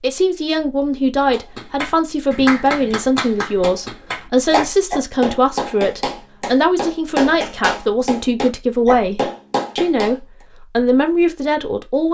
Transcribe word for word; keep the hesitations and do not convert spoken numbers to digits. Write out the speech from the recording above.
It seems the young woman who died had a fancy for being buried in something of yours, and so the sisters come to ask for it, and I was looking for a nightcap that wasn't too good to give away. Do you know, and the memory of the dead ought always